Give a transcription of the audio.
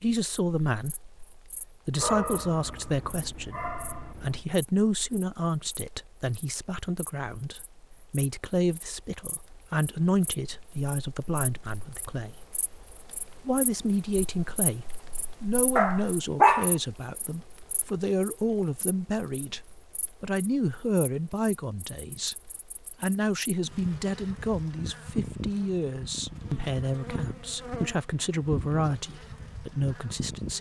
Jesus saw the man. The disciples asked their question, and he had no sooner answered it than he spat on the ground, made clay of the spittle, and anointed the eyes of the blind man with the clay. Why this mediating clay? No one knows or cares about them, for they are all of them buried. But I knew her in bygone days, and now she has been dead and gone these 50 years. Compare their accounts, which have considerable variety, but no consistency.